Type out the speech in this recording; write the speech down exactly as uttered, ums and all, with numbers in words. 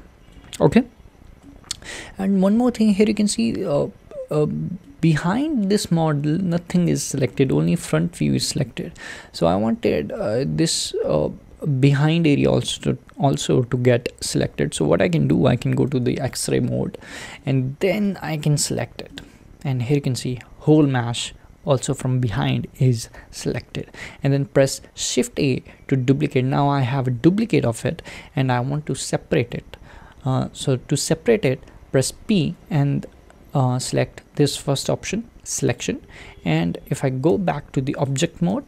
Okay. And one more thing here, you can see uh, uh, behind this model nothing is selected, only front view is selected. So I wanted uh, this uh, behind area also to, also to get selected. So what I can do, I can go to the X-ray mode and then I can select it, and here you can see whole mesh also from behind is selected, and then press Shift A to duplicate. Now I have a duplicate of it and I want to separate it. Uh, so to separate it, press P and uh, select this first option, selection, and if I go back to the object mode